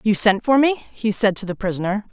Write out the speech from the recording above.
"You sent for me?" he said to the prisoner.